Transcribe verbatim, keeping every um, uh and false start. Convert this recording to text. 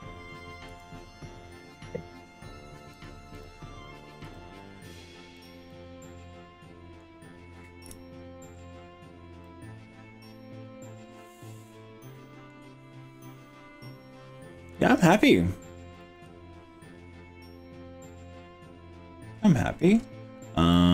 Yeah, I'm happy. I'm happy. Um,